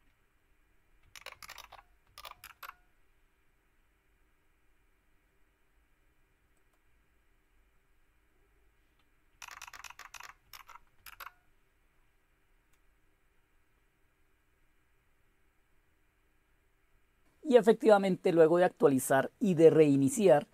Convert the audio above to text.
Y efectivamente, luego de actualizar y de reiniciar,